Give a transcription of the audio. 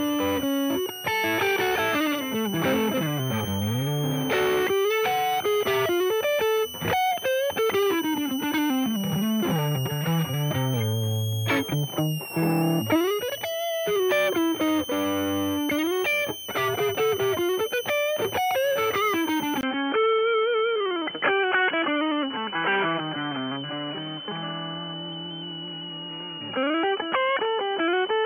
(no speech)